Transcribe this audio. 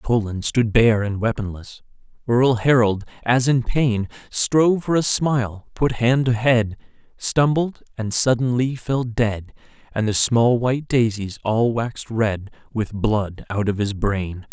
Poland stood bare and weaponless. Earl Harold, as in pain, strove for a smile, put hand to head, stumbled, and suddenly fell dead, and the small white daisies all waxed red with blood out of his brain.